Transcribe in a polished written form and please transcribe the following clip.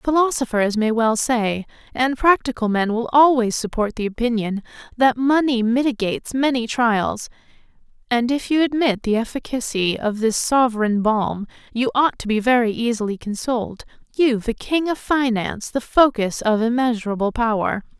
Philosophers may well say, and practical men will always support the opinion, that money mitigates many trials. And if you admit the efficacy of this sovereign balm, you ought to be very easily consoled. You, the king of finance, the focus of immeasurable power.